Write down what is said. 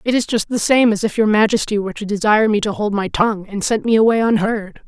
It is just the same as if your majesty were to desire me to hold my tongue and sent me away unheard.